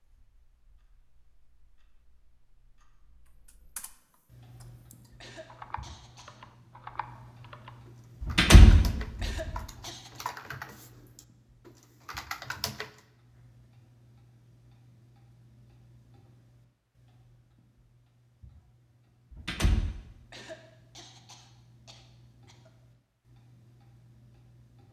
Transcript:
(no speech)